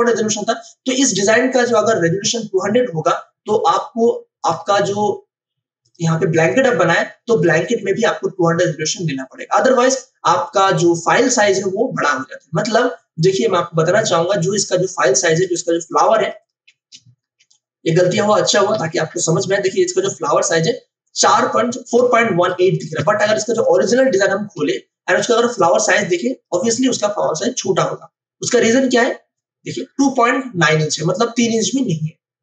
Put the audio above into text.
Resolution था। तो इस डिजाइन का जो अगर रेजोल्यूशन 200 होगा तो आपको आपका जो यहाँ पे ब्लैंकेट आप बनाए तो ब्लैंकेट में भी आपको 200 रेजोल्यूशन देना पड़ेगा, अदरवाइज आपका जो फाइल साइज है वो बड़ा हो जाता है। मतलब देखिए मैं आपको बताना चाहूंगा जो इसका जो फाइल साइज है, जो इसका जो फ्लावर है, ये गलतियां हुआ अच्छा हुआ ताकि आपको समझ में आए। देखिए इसका जो फ्लावर साइज है 4.4.18 दिख रहा है, बट अगर इसका जो ओरिजिनल डिजाइन हम खोले और उसका अगर फ्लावर साइज देखें ऑब्वियसली उसका फ्लावर साइज छोटा होगा। उसका रीजन क्या है, देखिए 2.9 इंच है, मतलब 3 इंच भी नहीं है।